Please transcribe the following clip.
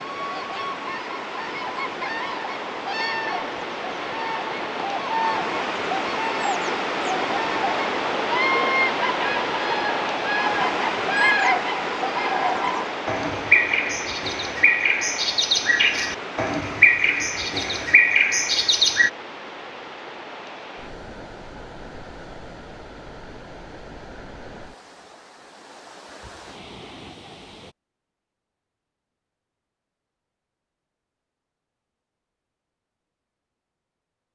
(no speech)